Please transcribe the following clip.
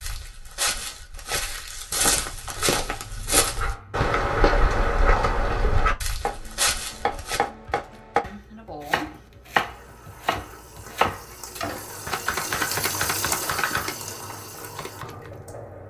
(no speech)